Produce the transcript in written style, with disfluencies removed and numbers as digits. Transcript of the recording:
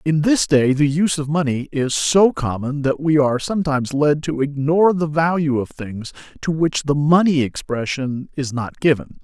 In this day, the use of money is so common that we are sometimes led to ignore the value of things to which the money expression is not given.